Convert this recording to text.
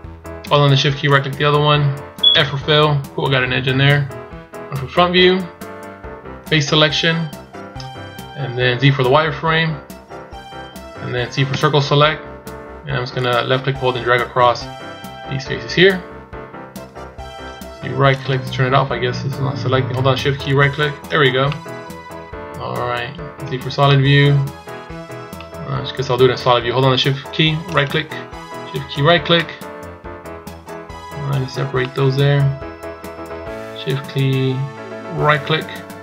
Hold on the shift key, right click the other one. F for fill. Cool, got an edge in there. And for front view, face selection, and then Z for the wireframe, and then C for circle select. And I'm just gonna left click, hold, and drag across these faces here. So you right click to turn it off. I guess this is not selecting. Hold on shift key, right click. There we go. Alright, Z for solid view. I guess I'll do it in solid view. Hold on the shift key, right click, shift key, right click. Alright, separate those there. Shift key, right click.